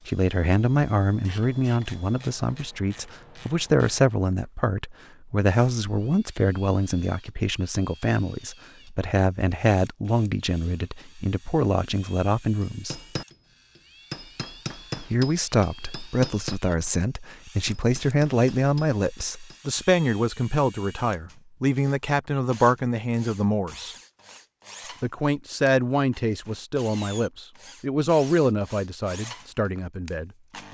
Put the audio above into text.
She laid her hand on my arm, and hurried me on to one of the sombre streets, of which there are several in that part, where the houses were once fair dwellings in the occupation of single families, but have and had long degenerated into poor lodgings let off in rooms. Here we stopped, breathless with our ascent, and she placed her hand lightly on my lips. The Spaniard was compelled to retire, leaving the captain of the bark in the hands of the Moors. The quaint, sad wine taste was still on my lips. It was all real enough, I decided, starting up in bed.